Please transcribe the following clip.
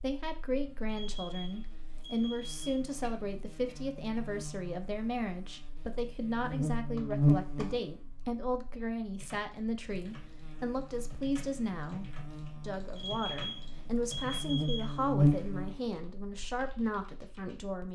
They had great-grandchildren and were soon to celebrate the 50th anniversary of their marriage, but they could not exactly recollect the date, and old Granny sat in the tree and looked as pleased as now, jug of water, and was passing through the hall with it in my hand when a sharp knock at the front door